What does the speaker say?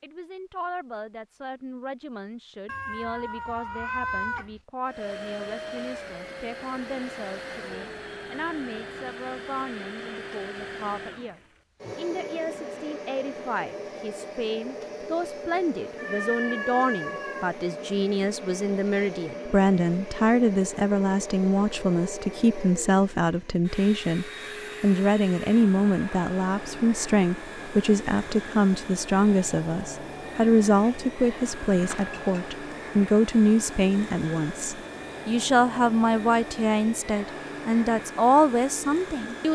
It was intolerable that certain regiments should, merely because they happened to be quartered near Westminster, take on themselves to make and unmake several governments in the course of half a year. In the year 1685, his fame, though splendid, was only dawning, but his genius was in the meridian. Brandon, tired of this everlasting watchfulness to keep himself out of temptation, and dreading at any moment that lapse from strength which is apt to come to the strongest of us, had resolved to quit his place at court and go to New Spain at once. "You shall have my white hair instead, and that's always something."